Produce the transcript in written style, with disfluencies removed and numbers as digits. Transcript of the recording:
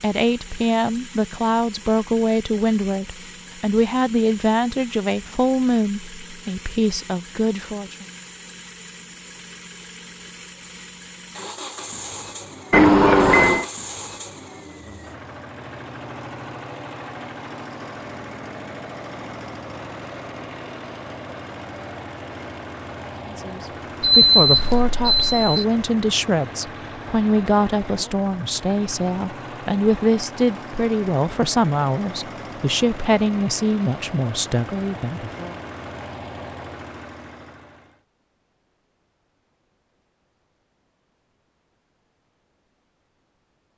At 8 p.m. the clouds broke away to windward, and we had the advantage of a full moon, a piece of good fortune. Before the foretopsail went into shreds, when we got up a storm staysail, and with this did pretty well for some hours, the ship heading the sea much more steadily than before.